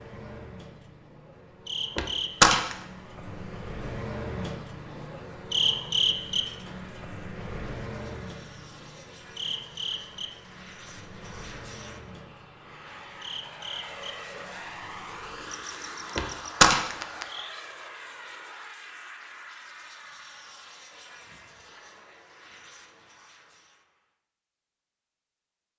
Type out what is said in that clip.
(no speech)